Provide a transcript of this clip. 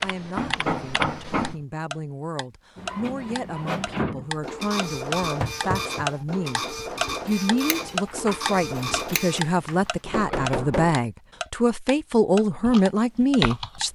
I am not living in a talking, babbling world, nor yet among people who are trying to worm facts out of me. You needn't look so frightened because you have let the cat out of the bag. To a faithful old hermit like me,